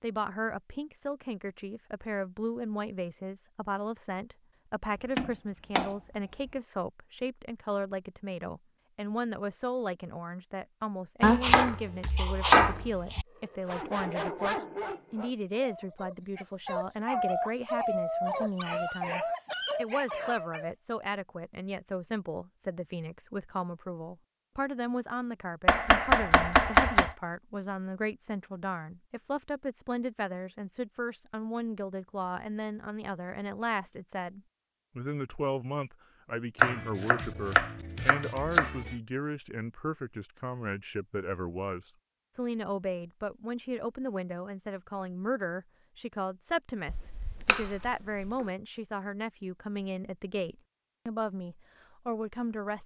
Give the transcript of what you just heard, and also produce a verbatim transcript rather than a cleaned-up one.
They bought her a pink silk handkerchief, a pair of blue and white vases, a bottle of scent, a packet of Christmas candles, and a cake of soap, shaped and colored like a tomato, and one that was so like an orange that almost anyone who had given it to would have tried to peel it, if they liked oranges, of course. "Indeed it is," replied the beautiful shell, "and I get a great happiness from singing all the time." "It was clever of it, so adequate, and yet so simple," said the Phoenix, with calm approval. Part of them was on the carpet, and part of them, the heaviest part, was on the great central darn. It fluffed up its splendid feathers, and stood first on one gilded claw, and then on the other, and at last it said, "Within the twelvemonth I became her worshipper, and ours was the dearest and perfectest comradeship that ever was." Selina obeyed, but when she had opened the window, instead of calling Murder, she called Septimus, because at that very moment she saw her nephew coming in at the gate above me, or would come to rest